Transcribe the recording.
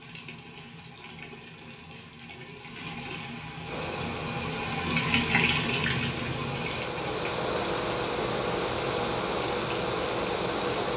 (no speech)